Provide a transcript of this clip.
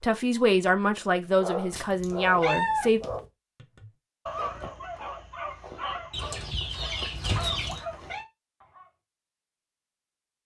Tuffy's ways are much like those of his cousin Yowler, save...